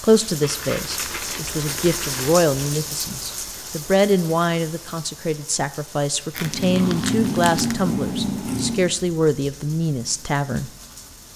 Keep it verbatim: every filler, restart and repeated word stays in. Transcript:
Close to this vase, which was a gift of royal munificence, the bread and wine of the consecrated sacrifice were contained in two glass tumblers, scarcely worthy of the meanest tavern.